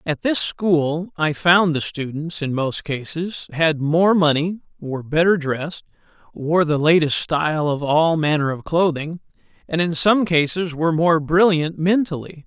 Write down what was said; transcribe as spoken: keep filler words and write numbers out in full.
At this school, I found the students, in most cases, had more money, were better dressed, wore the latest style of all manner of clothing, and in some cases were more brilliant mentally.